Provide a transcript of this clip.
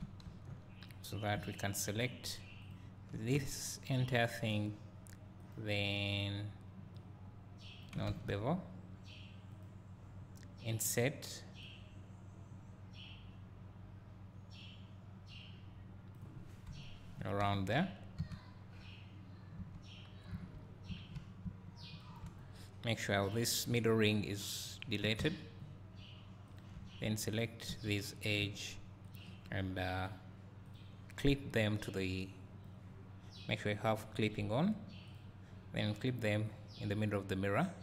so that we can select this entire thing, then not bevel, insert, around there. Make sure this middle ring is deleted, then select this edge and clip them to the, make sure you have clipping on, then clip them in the middle of the mirror.